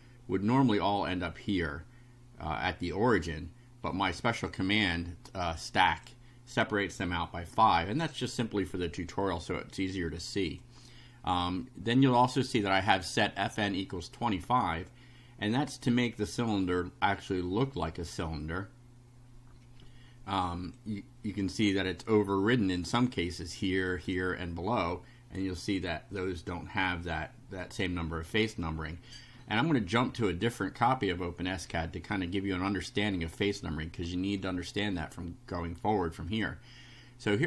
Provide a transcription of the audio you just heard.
would normally all end up here at the origin, but my special command stack separates them out by 5, and that's just simply for the tutorial so it's easier to see. Then you'll also see that I have set Fn equals 25, and that's to make the cylinder actually look like a cylinder. You can see that it's overridden in some cases here, here, and below, and you'll see that those don't have that same number of face numbering. And I'm going to jump to a different copy of OpenSCAD to kind of give you an understanding of face numbering, because you need to understand that from going forward from here. So here